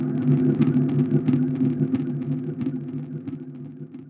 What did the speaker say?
(no speech)